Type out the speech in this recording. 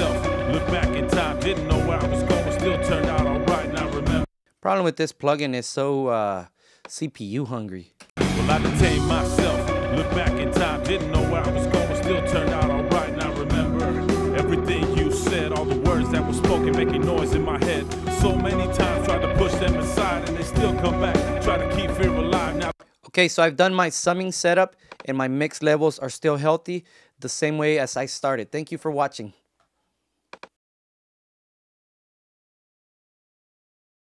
Look back in time, didn't know where I was going, still turned out alright, now remember. Problem with this plugin is so CPU hungry. Well, I detained myself. Look back in time, didn't know where I was going, still turned out alright, now remember. Everything you said, all the words that were spoken, making noise in my head. So many times tried to push them aside and they still come back, try to keep fear alive now. Okay, so I've done my summing setup and my mix levels are still healthy, the same way as I started. Thank you for watching.